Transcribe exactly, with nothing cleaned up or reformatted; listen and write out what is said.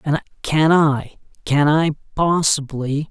And can I, can I possibly